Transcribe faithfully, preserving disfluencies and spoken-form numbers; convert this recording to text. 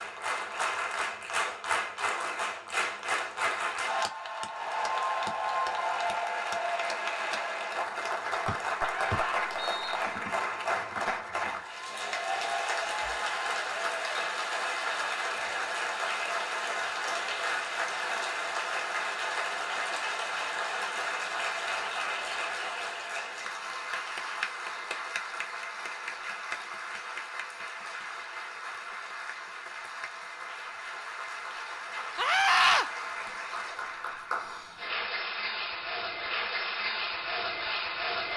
(no speech)